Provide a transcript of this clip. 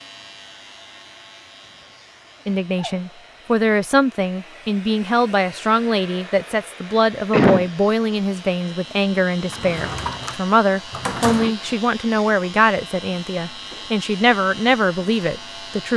Indignation. For there is something in being held by a strong lady that sets the blood of a boy boiling in his veins with anger and despair. Her mother, only she'd want to know where we got it, said Anthea, and she'd never believe it. The truth